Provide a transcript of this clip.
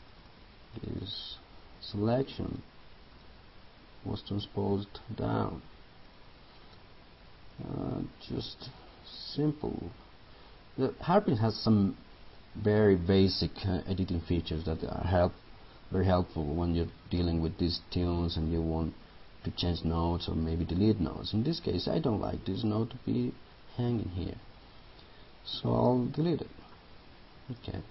this selection was transposed down. Just simple. The Hairpin has some very basic editing features that are very helpful when you're dealing with these tunes and you want to change notes or maybe delete notes. In this case, I don't like this note to be hanging here, so I'll delete it. Okay.